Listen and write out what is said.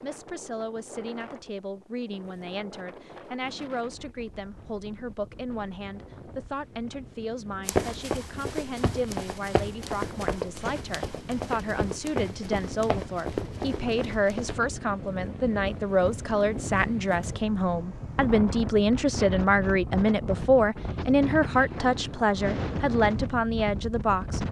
Miss Priscilla was sitting at the table reading when they entered, and as she rose to greet them, holding her book in one hand, the thought entered Theo's mind that she could comprehend dimly why Lady Throckmorton disliked her and thought her unsuited to Dennis Oglethorpe. He paid her his first compliment the night the rose-colored satin dress came home, had been deeply interested in Marguerite a minute before, and in her heart-touched pleasure had leant upon the edge of the box,